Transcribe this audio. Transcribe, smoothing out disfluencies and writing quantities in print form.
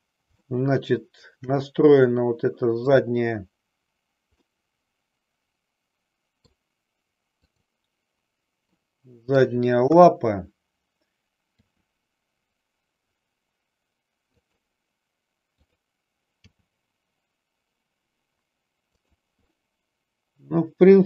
значит, настроена вот эта задняя лапа. Ну, в принципе,